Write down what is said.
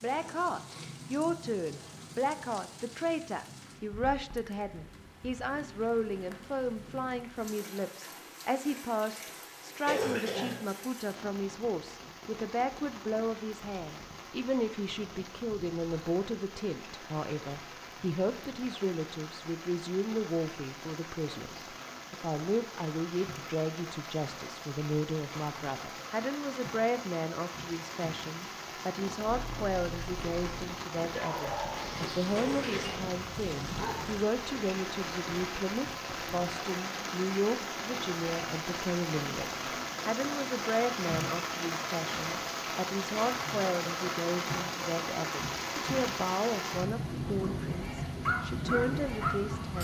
Blackheart, your turn. Blackheart, the traitor. He rushed at Hadden, his eyes rolling and foam flying from his lips, as he passed, striking the chief Maputa from his horse with a backward blow of his hand. Even if he should be killed in an abortive attempt, however, he hoped that his relatives would resume the warfare for the prisoners. If I live, I will yet drag you to justice for the murder of my brother. Hadden was a brave man after his fashion, but his heart quailed as he gazed into that abbey. At the home of his kind friend, he wrote to relatives of New Plymouth, Boston, New York, Virginia, and the Carolinas. Hadden was a brave man after his fashion, but his heart quailed as he gazed into that abbey. To a bow of one of the corn prince, she turned and addressed Hadden.